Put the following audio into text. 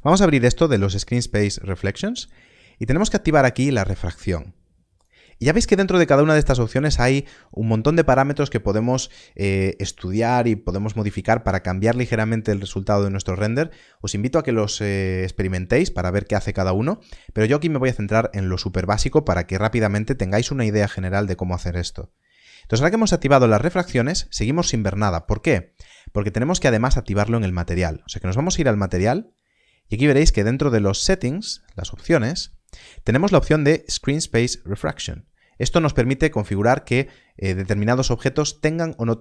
Vamos a abrir esto de los Screen Space Reflections y tenemos que activar aquí la refracción. Y ya veis que dentro de cada una de estas opciones hay un montón de parámetros que podemos estudiar y podemos modificar para cambiar ligeramente el resultado de nuestro render. Os invito a que los experimentéis para ver qué hace cada uno, pero yo aquí me voy a centrar en lo súper básico para que rápidamente tengáis una idea general de cómo hacer esto. Entonces, ahora que hemos activado las refracciones, seguimos sin ver nada. ¿Por qué? Porque tenemos que además activarlo en el material. O sea que nos vamos a ir al material y aquí veréis que dentro de los settings, las opciones, tenemos la opción de Screen Space Refraction. Esto nos permite configurar que determinados objetos tengan o no